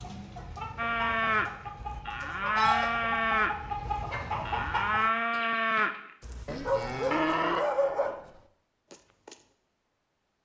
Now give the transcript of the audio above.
(no speech)